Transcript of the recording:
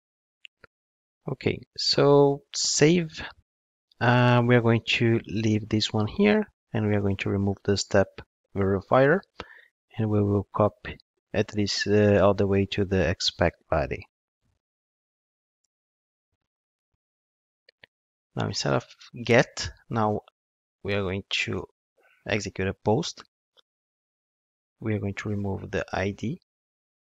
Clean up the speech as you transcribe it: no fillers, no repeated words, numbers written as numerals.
Okay, so save. We are going to leave this one here, and we are going to remove the step verifier, and we will copy this all the way to the expect body. Now instead of get, now we are going to execute a post. We are going to remove the ID